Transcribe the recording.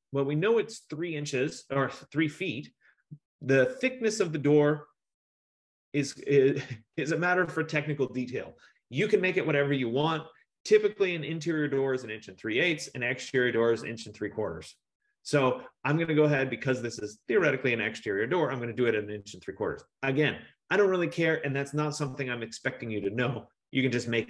Well, we know it's 3 inches or 3 feet. The thickness of the door is a matter for technical detail. You can make it whatever you want. Typically, an interior door is 1 3/8 inches, an exterior door is 1 3/4 inches. So I'm going to go ahead, because this is theoretically an exterior door, I'm going to do it at 1 3/4 inches. Again, I don't really care, and that's not something I'm expecting you to know. You can just make